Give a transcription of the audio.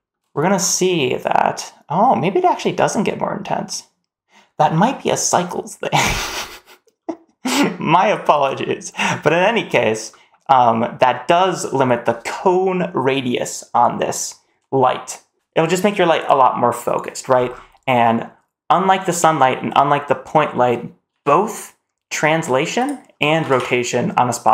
we're going to see that, oh, maybe it actually doesn't get more intense. That might be a cycles thing. My apologies. But in any case, that does limit the cone radius on this light. It'll just make your light a lot more focused, right? And unlike the sunlight and unlike the point light, both translation and rotation on a spotlight